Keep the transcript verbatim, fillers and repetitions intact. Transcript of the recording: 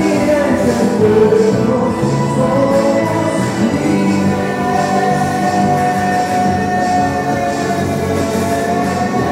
(no speech)